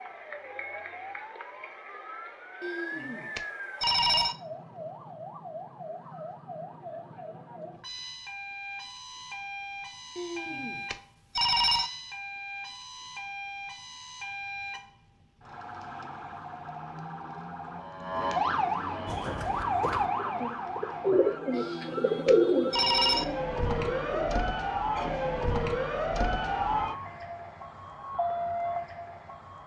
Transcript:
(no speech)